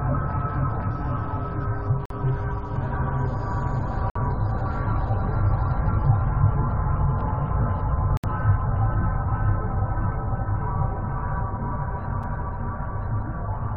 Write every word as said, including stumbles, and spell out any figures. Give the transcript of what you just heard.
(no speech)